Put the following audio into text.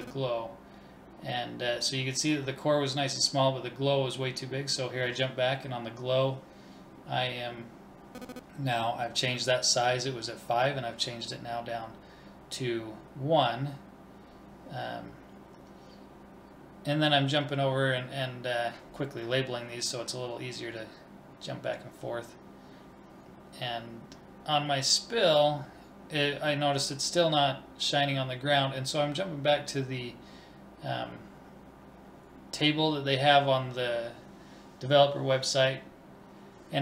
glow. And so you can see that the core was nice and small, but the glow was way too big. So here I jump back, and on the glow, I've changed that size. It was at 5, and I've changed it now down to 1. And then I'm jumping over and quickly labeling these so it's a little easier to jump back and forth. And on my spill, I noticed it's still not shining on the ground, and so I'm jumping back to the table that they have on the developer website